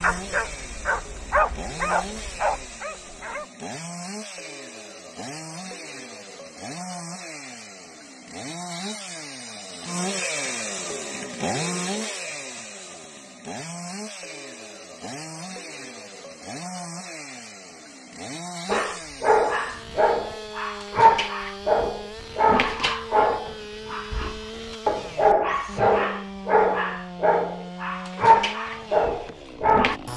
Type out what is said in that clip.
(no speech)